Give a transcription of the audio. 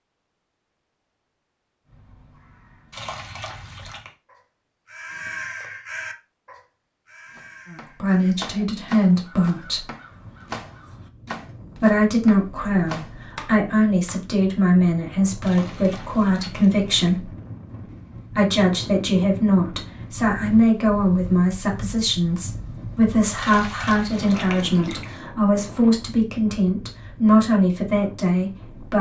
by an agitated hand, but I did not quarrel. I only subdued my manner and spoke with quieter conviction. I judge that you have not, so I may go on with my suppositions. With this half-hearted encouragement, I was forced to be content, not only for that day,